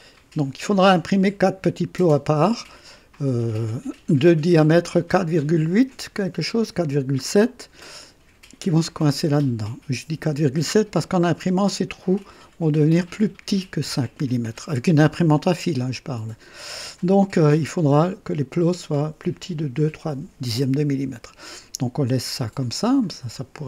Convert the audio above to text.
Donc il faudra imprimer 4 petits plots à part, de diamètre 4,8, quelque chose, 4,7, qui vont se coincer là-dedans. Je dis 4,7 parce qu'en imprimant, ces trous vont devenir plus petits que 5 mm, avec une imprimante à fil, hein, je parle. Donc il faudra que les plots soient plus petits de 2-3 dixièmes de millimètre. Donc on laisse ça comme ça pourrait